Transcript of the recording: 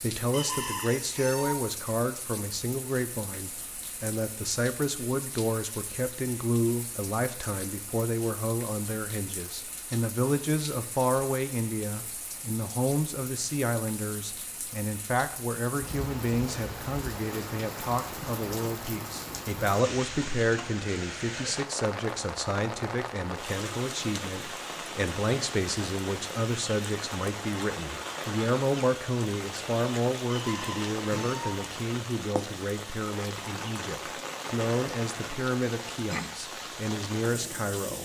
They tell us that the great stairway was carved from a single grapevine, and that the cypress wood doors were kept in glue a lifetime before they were hung on their hinges. In the villages of faraway India, in the homes of the Sea Islanders, and in fact wherever human beings have congregated, they have talked of a world peace. A ballot was prepared containing 56 subjects of scientific and mechanical achievement, and blank spaces in which other subjects might be written. Guillermo Marconi is far more worthy to be remembered than the king who built the Great Pyramid in Egypt, known as the Pyramid of Cheops, and is nearest Cairo.